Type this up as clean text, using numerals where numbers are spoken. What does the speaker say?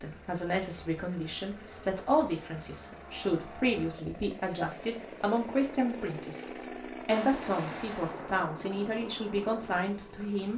as a necessary condition that all differences should previously be adjusted among Christian princes, and that some seaport towns in Italy should be consigned to him